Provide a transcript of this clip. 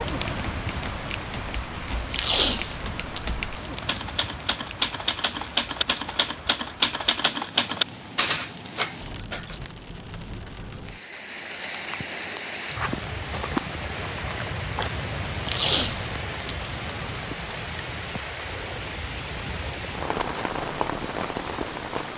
(no speech)